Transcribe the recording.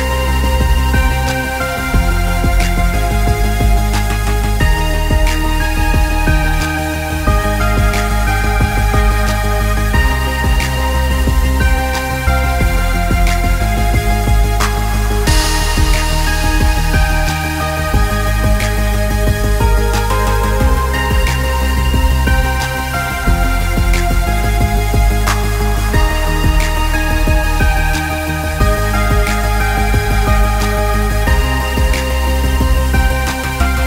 (no speech)